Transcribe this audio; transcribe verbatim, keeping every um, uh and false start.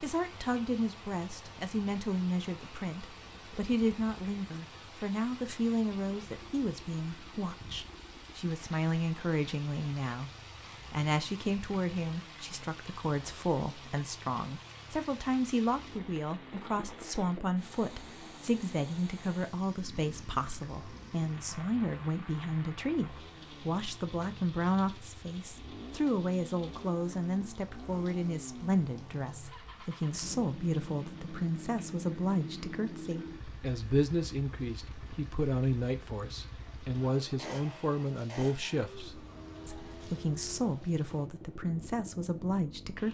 His heart tugged in his breast as he mentally measured the print, but he did not linger, for now the feeling arose that he was being watched. She was smiling encouragingly now, and as she came toward him, she struck the chords full and strong. Several times he locked the wheel and crossed the swamp on foot, zigzagging to cover all the space possible. And the swineherd went behind a tree, washed the black and brown off his face, threw away his old clothes, and then stepped forward in his splendid dress, looking so beautiful that the Princess was obliged to curtsy. As business increased, he put on a night force, and was his own foreman on both shifts, looking so beautiful that the Princess was obliged to curtsy.